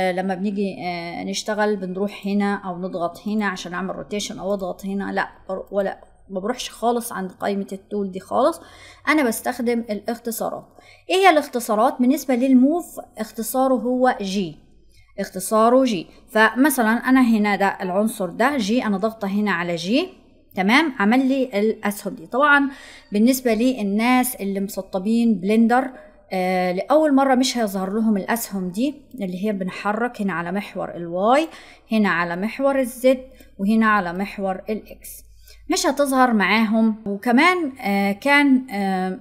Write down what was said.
لما بنيجي نشتغل بنروح هنا او نضغط هنا عشان اعمل روتيشن او اضغط هنا، لا ولا ما بروحش خالص عند قائمة التول دي خالص. انا بستخدم الاختصارات. ايه هي الاختصارات؟ بالنسبة للموف اختصاره هو جي، اختصاره جي. فمثلا انا هنا ده العنصر ده جي، انا ضغطة هنا على جي، تمام، عمل لي الاسهم دي. طبعا بالنسبة للناس اللي مسطبين بلندر لأول مرة مش هيظهر لهم الأسهم دي اللي هي بنحرك هنا على محور الواي، هنا على محور الزد، وهنا على محور الإكس، مش هتظهر معاهم. وكمان كان